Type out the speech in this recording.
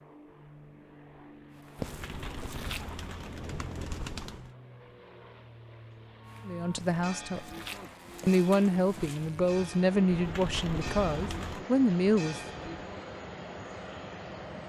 Onto the housetop. Only one helping, and the bowls never needed washing because when the meal was